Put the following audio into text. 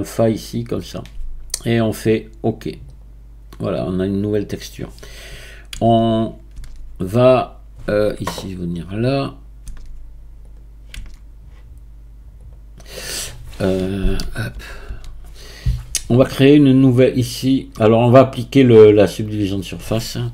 alpha ici comme ça. Et on fait OK. Voilà, on a une nouvelle texture. On va ici venir là. Hop. On va créer une nouvelle ici. Alors on va appliquer la subdivision de surface.